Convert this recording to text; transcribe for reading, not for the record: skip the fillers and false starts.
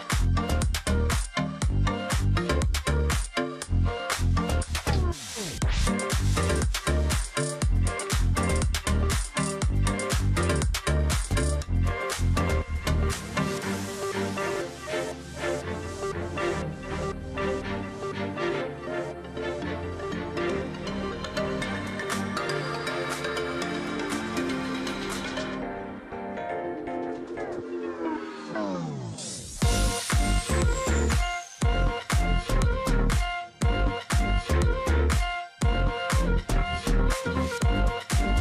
(no speech)